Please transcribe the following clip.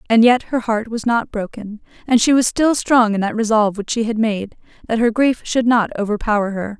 And yet her heart was not broken, and she was still strong in that resolve which she had made, that her grief should not overpower her.